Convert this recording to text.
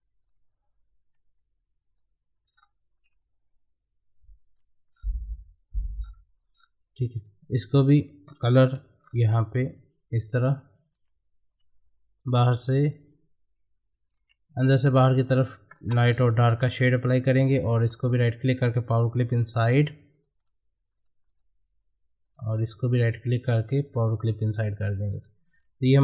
ठीक है, इसको भी कलर यहाँ पे इस तरह बाहर से अंदर से बाहर की तरफ लाइट और डार्क का शेड अप्लाई करेंगे और इसको भी राइट क्लिक करके पावर क्लिप इनसाइड और इसको भी राइट क्लिक करके पावर क्लिप इनसाइड कर देंगे। तो ये